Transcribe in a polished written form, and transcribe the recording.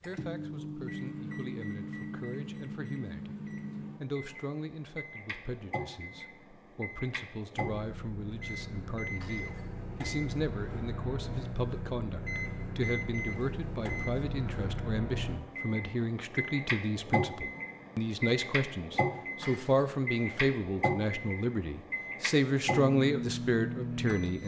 Fairfax was a person equally eminent for courage and for humanity, and though strongly infected with prejudices, or principles derived from religious and party zeal, he seems never, in the course of his public conduct, to have been diverted by private interest or ambition from adhering strictly to these principles. These nice questions, so far from being favorable to national liberty, savor strongly of the spirit of tyranny